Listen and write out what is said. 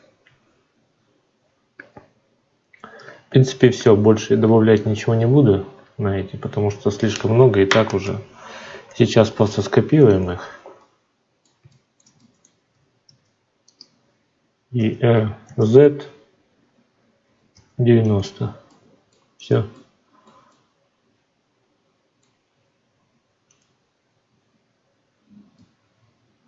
В принципе, все, больше добавлять ничего не буду на эти, потому что слишком много и так уже. Сейчас просто скопируем их и RZ90. Все.